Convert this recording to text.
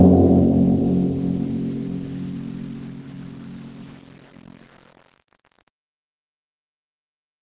(no speech)